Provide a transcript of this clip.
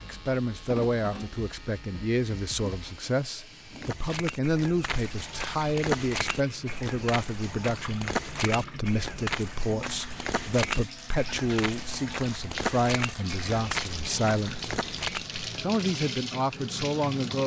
Experiments fell away after too expectant years of this sort of success. The public and then the newspapers, tired of the expensive photographic reproductions, the optimistic reports, the perpetual sequence of triumph and disaster and silence. Some of these had been offered so long ago